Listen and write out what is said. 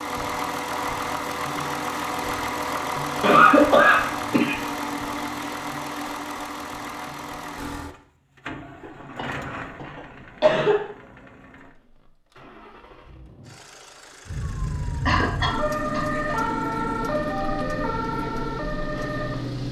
(no speech)